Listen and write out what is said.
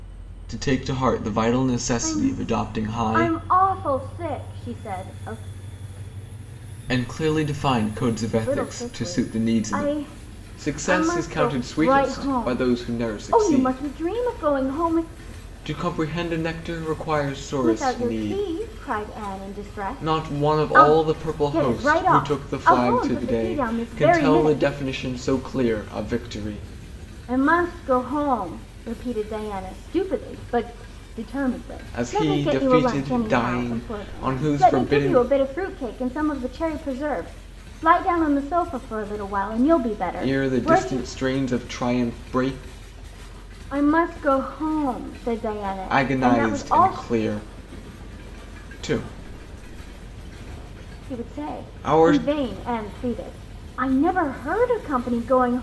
to take to heart the vital necessity of adopting high I'm awful sick, she said, and clearly defined codes of ethics to suit the needs of the Success is counted sweetest by those who never succeed. Oh, you mustn't dream of going home. To comprehend a nectar requires sorest need. Tea, cried Anne in distress. Not one of all the purple host who took the flag to the day can tell the definition so clear of victory. I must go home, repeated Diana, stupidly, but determinedly. As he, defeated, dying, on whose forbidden... Let me give you a bit of fruitcake and some of the cherry preserves. Lie down on the sofa for a little while and you'll be better. Ere the distant strains of triumph break. I must go home, said Diana. Agonized and clear. 2. He would say, in vain, Anne pleaded. I never heard of company going